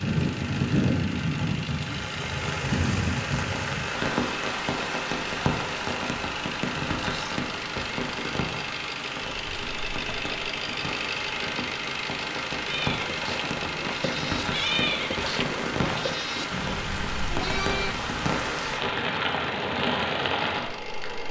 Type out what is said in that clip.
(no speech)